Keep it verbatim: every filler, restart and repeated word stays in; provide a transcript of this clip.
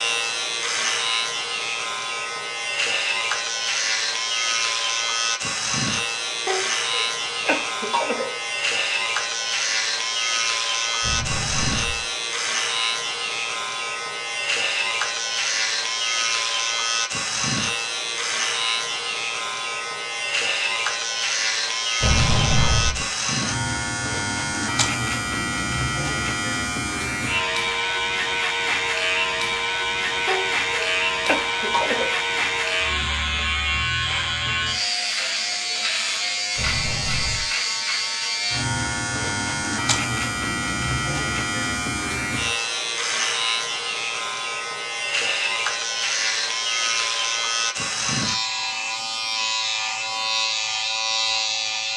(no speech)